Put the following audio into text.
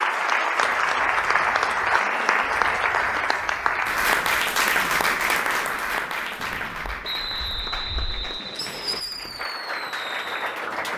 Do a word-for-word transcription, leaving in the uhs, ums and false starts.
(no speech)